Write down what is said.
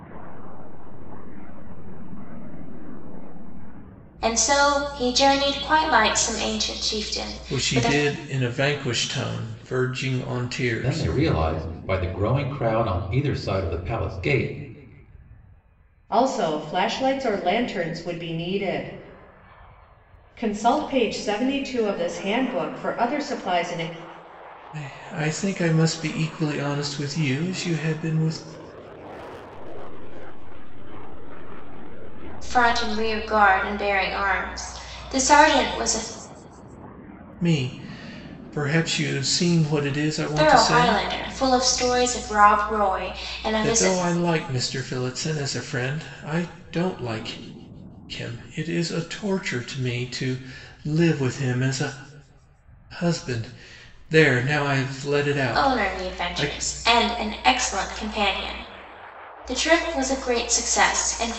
And so he journeyed quite like some ancient chieftain. Which he did in a vanquished tone, verging on tears. Then they realized, by the growing crowd on either side of the palace gate. Also, flashlights or lanterns would be needed. Consult page 72 of this handbook for other supplies and... I think I must be equally honest with you as you have been with... Front and rear guard and bearing arms. The sergeant was a... Me. Perhaps you have seen what it is I want to say? Highlander, full of stories of Rob Roy, and of his... Though I like Mr. Phillotson as a friend, I don't like him. It is a torture to me to live with him as a husband. There, now I've let it out. Owner of the adventures, and an excellent companion. The trip was a great success, and